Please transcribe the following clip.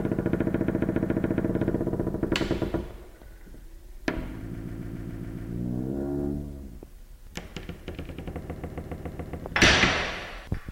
(no speech)